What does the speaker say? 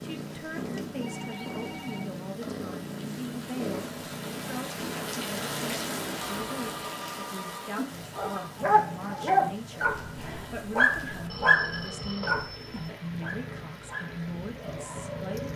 She turned her face toward the open window all the time, and being veiled, felt to the sunshine to awake, that he was doubtless born from the marsh of nature. But Ruth and Helen understood that Mary Cox ignored and slighted